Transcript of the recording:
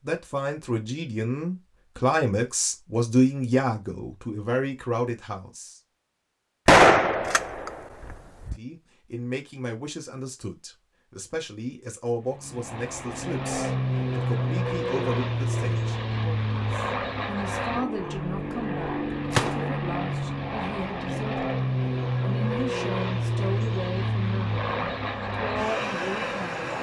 That fine tragedian climax was doing Iago to a very crowded house. In making my wishes understood, especially as our box was next to Slips and completely overlooked the stage. When his father did not come back, he realized that he had deserted her, and in his shame stole away from her home to our old home.